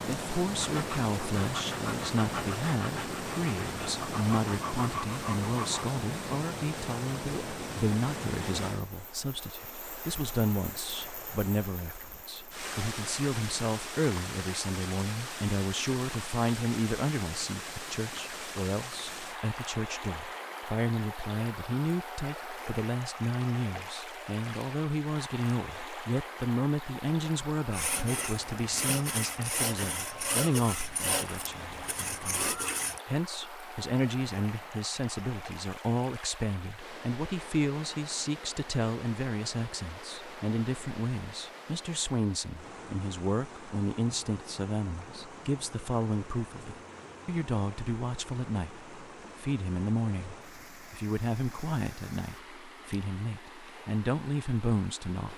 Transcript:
If force or power flush is not to be had, graves, a moderate quantity and well scalded, are a tolerable, though not very desirable, substitute. This was done once, but never afterwards, for he concealed himself early every Sunday morning, and I was sure to find him either under my seat at church, or else at the church door. Fireman replied that he knew Tyke for the last 9 years, and although he was getting old, yet the moment the engines were about, Tyke was to be seen as active as ever, running off in that direction. Hence, his energies and his sensibilities are all expanded, and what he feels he seeks to tell in various accents, and in different ways. Mr. Swainson, in his work on the instincts of animals, gives the following proof of it. For your dog to be watchful at night, feed him in the morning. If you would have him quiet at night, feed him late, and don't leave him bones to gnaw.